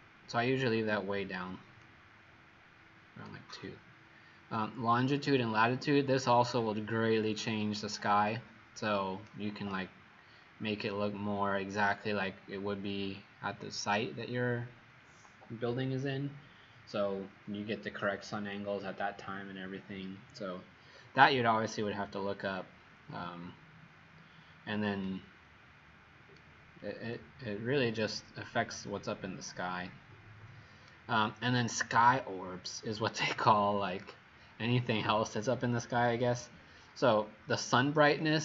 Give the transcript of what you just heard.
So I usually leave that way down, around like 2. Longitude and latitude, this also will greatly change the sky, so you can like make it look more exactly like it would be at the site that your building is in, so you get the correct sun angles at that time and everything. So that you'd obviously would have to look up, and then it really just affects what's up in the sky. And then sky orbs is what they call like anything else that's up in the sky, I guess. So the sun brightness